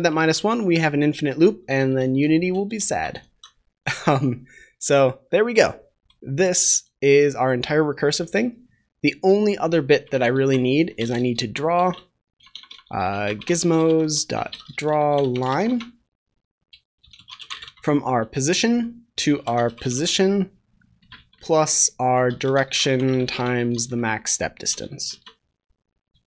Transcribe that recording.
that -1, we have an infinite loop, and then Unity will be sad. So there we go. This is our entire recursive thing. The only other bit that I really need is I need to draw gizmos.drawLine from our position to our position plus our direction times the max step distance.